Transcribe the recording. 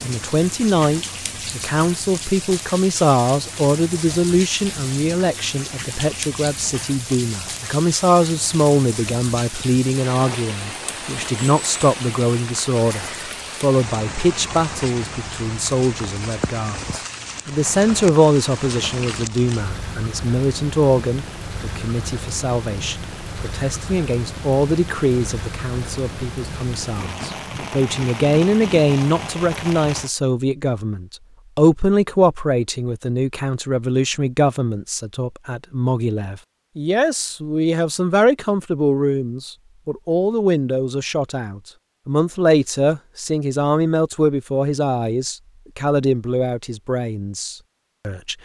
On the 29th, the Council of People's Commissars ordered the dissolution and re-election of the Petrograd City Duma. The Commissars of Smolny began by pleading and arguing, which did not stop the growing disorder, followed by pitched battles between soldiers and Red Guards. At the centre of all this opposition was the Duma and its militant organ, the Committee for Salvation, protesting against all the decrees of the Council of People's Commissars, voting again and again not to recognise the Soviet government, openly cooperating with the new counter-revolutionary government set up at Mogilev. Yes, we have some very comfortable rooms, but all the windows are shot out. A month later, seeing his army melt away before his eyes, Kaledin blew out his brains.